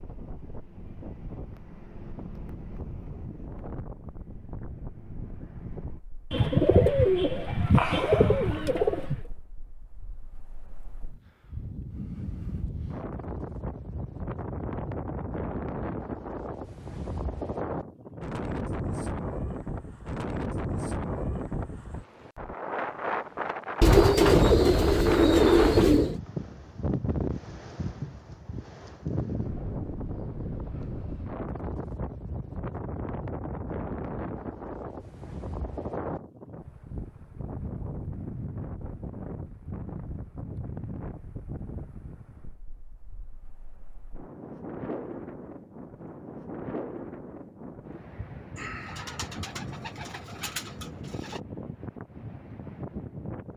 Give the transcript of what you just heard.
(no speech)